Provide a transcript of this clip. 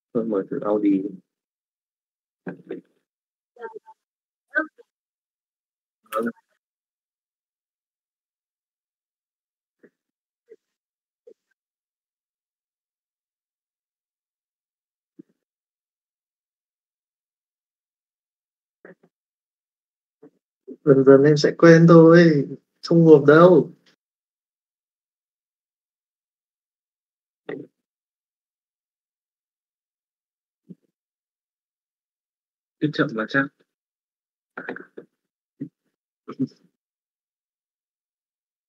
mở thử Audi. Dần dần em sẽ quen thôi, không ngộp đâu. Cứ chậm mà chắc.